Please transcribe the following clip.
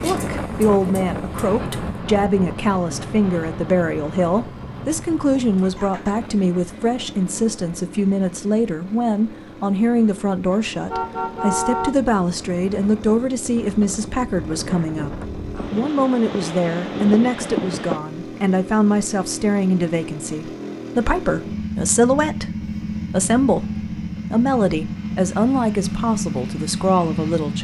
"Look," the old man croaked, jabbing a calloused finger at the burial hill. This conclusion was brought back to me with fresh insistence a few minutes later when, on hearing the front door shut, I stepped to the balustrade and looked over to see if Mrs. Packard was coming up. One moment it was there, and the next it was gone, and I found myself staring into vacancy. The Piper, a silhouette, a symbol, a melody, as unlike as possible to the scrawl of a little child.